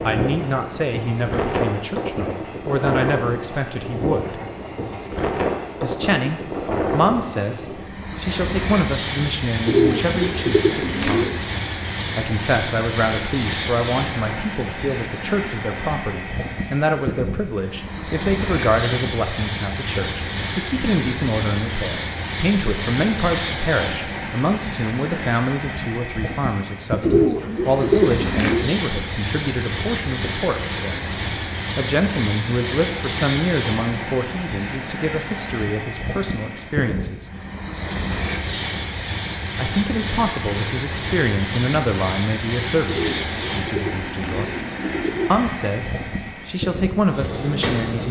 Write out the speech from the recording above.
I need not say he never became a churchman, or that I never expected he would. Miss Channing, Mamma says she shall take one of us to the missionaries, whichever you choose to fix upon." I confess I was rather pleased, for I wanted my people to feel that the church was their property, and that it was their privilege, if they could regard it as a blessing to have the church, to keep it in decent order and repair. Came to it from many parts of the parish, amongst whom were the families of 2 or 3 farmers of substance, while the village and its neighbourhood contributed a portion of the poorest of their inhabitants. A gentleman who has lived for some years among the poor heathens is to give a history of his personal experiences. "I think it is possible that his experience in another line may be of service to you," continued Mr. Yorke. "Mamma says she shall take one of us to the missionary meeting